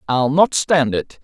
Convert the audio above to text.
I'll not stand it.